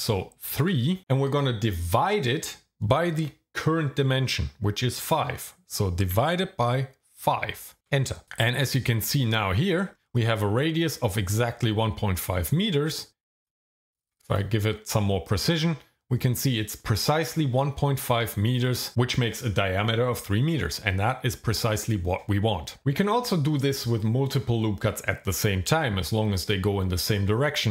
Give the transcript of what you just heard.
So 3, and we're going to divide it by the current dimension, which is 5. So divide it by 5. Enter. And as you can see now here, we have a radius of exactly 1.5 meters. If I give it some more precision, we can see it's precisely 1.5 meters, which makes a diameter of 3 meters. And that is precisely what we want. We can also do this with multiple loop cuts at the same time, as long as they go in the same direction.